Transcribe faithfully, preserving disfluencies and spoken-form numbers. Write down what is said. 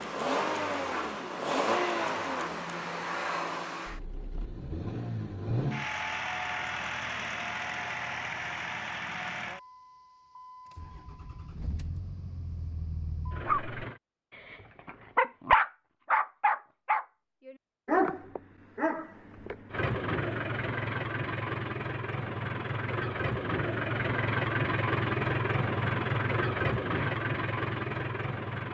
(no speech)